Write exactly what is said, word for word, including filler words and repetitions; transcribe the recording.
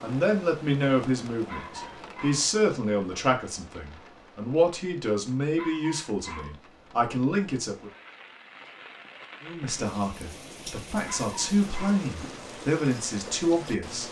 and then let me know of his movement. He's certainly on the track of something, and what he does may be useful to me. I can link it up with... Oh, Mister Harker, the facts are too plain. The evidence is too obvious.